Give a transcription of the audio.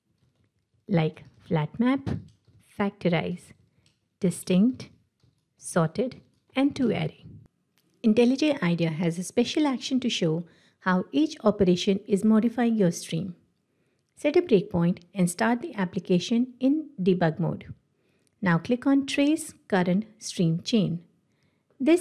like flat map, factorize, distinct, sorted, and toArray. IntelliJ IDEA has a special action to show how each operation is modifying your stream. Set a breakpoint and start the application in debug mode. Now click on Trace Current Stream Chain.